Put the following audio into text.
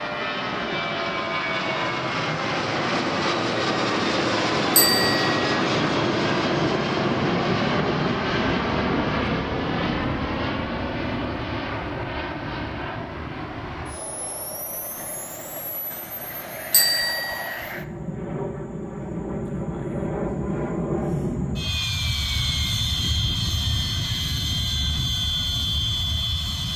(no speech)